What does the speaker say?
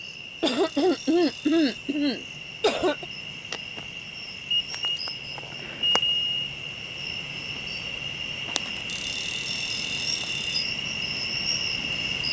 (no speech)